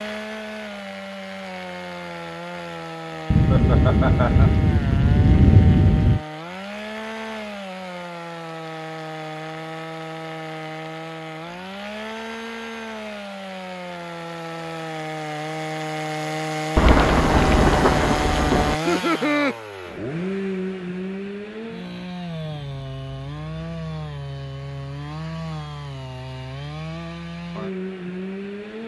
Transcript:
(no speech)